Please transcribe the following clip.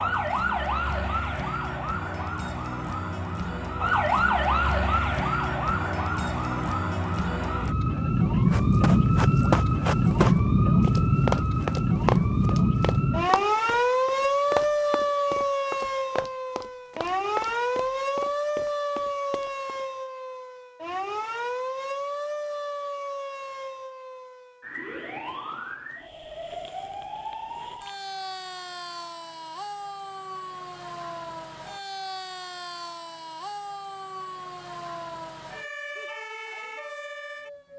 (no speech)